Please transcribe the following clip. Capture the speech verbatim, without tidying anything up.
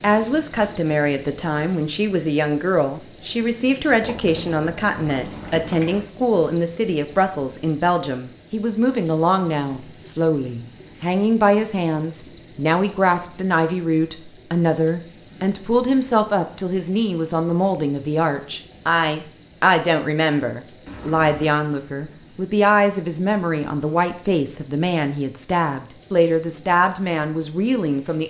As was customary at the time when she was a young girl, she received her education on the continent, attending school in the city of Brussels in Belgium. He was moving along now, slowly, hanging by his hands. Now he grasped an ivy root, another, and pulled himself up till his knee was on the molding of the arch. I, I don't remember, lied the onlooker, with the eyes of his memory on the white face of the man he had stabbed. Later, the stabbed man was reeling from the